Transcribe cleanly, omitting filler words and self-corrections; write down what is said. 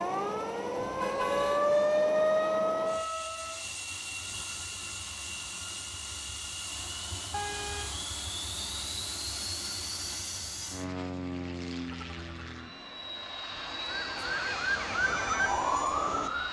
(no speech)